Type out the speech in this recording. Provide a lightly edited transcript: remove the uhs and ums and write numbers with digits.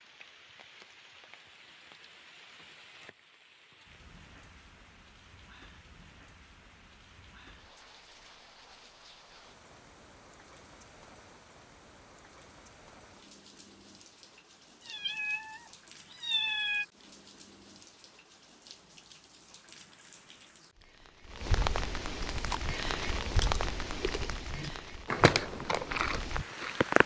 (no speech)